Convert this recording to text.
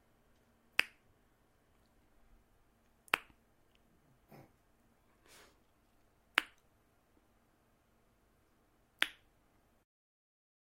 (no speech)